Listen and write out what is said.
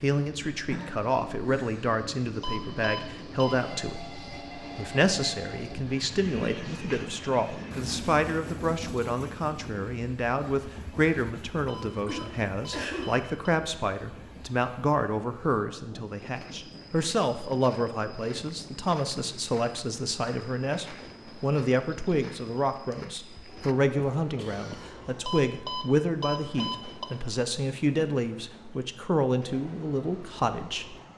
Feeling its retreat cut off, it readily darts into the paper bag held out to it. If necessary, it can be stimulated with a bit of straw. The spider of the brushwood, on the contrary, endowed with greater maternal devotion, has, like the crab spider, to mount guard over hers until they hatch. Herself a lover of high places, the Thomisus selects as the site of her nest one of the upper twigs of the rock rose, her regular hunting ground, a twig withered by the heat and possessing a few dead leaves which curl into a little cottage.